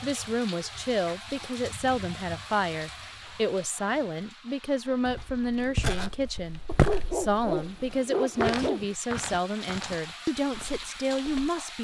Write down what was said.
This room was chill because it seldom had a fire. It was silent because remote from the nursery and kitchen. Solemn because it was known to be so seldom entered. You don't sit still, you must be